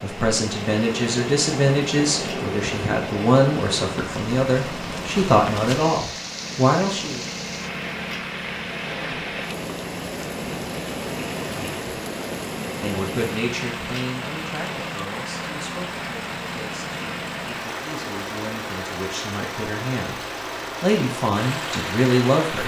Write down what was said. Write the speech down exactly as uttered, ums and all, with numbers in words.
Of present advantages or disadvantages, whether she had the one or suffered from the other, she thought not at all. While she they were good-natured, plain, unattractive girls who spoke kids easily do anything to which she might put her hand. Lady Fawn did really love her,